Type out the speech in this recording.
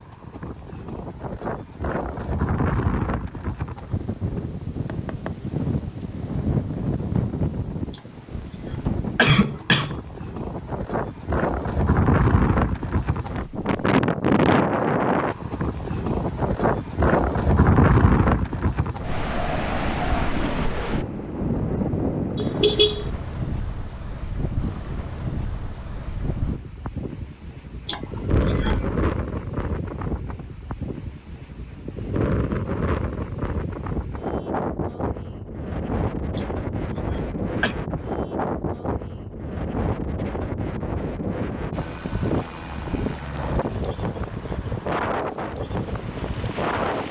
It's Chloe. It's Chloe.